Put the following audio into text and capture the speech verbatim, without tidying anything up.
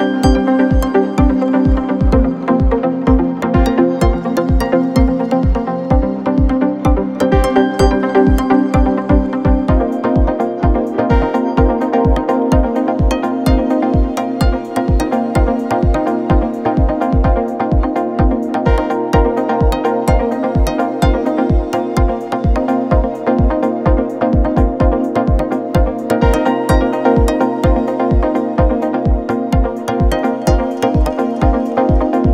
(no speech)